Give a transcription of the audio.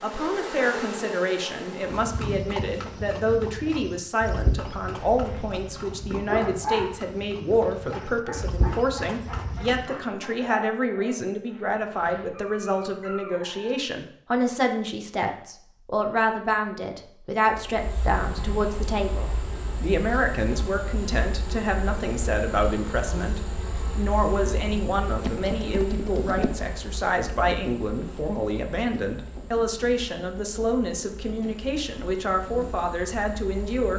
Upon a fair consideration, it must be admitted that though the treaty was silent upon all the points which the United States had made war for the purpose of enforcing, yet the country had every reason to be gratified with the result of the negotiation. On a sudden she stepped, or rather bounded, with outstretched arms towards the table. The Americans were content to have nothing said about impressment, nor was any one of the many illegal rights exercised by England formally abandoned. Illustration of the slowness of communication which our forefathers had to endure.